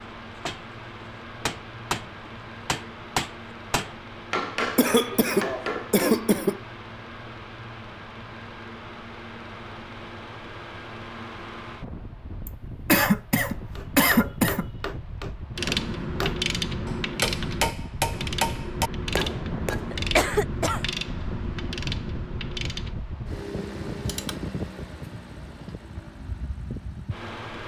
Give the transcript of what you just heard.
(no speech)